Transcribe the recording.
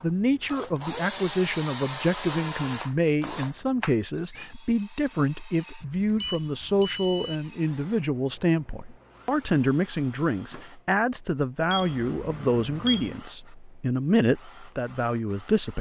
The nature of the acquisition of objective incomes may, in some cases, be different if viewed from the social and individual standpoint. Bartender mixing drinks adds to the value of those ingredients. In a minute, that value is dissipated.